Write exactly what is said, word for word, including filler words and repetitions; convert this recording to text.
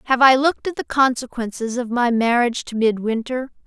Have I looked at the consequences of my marriage to Midwinter?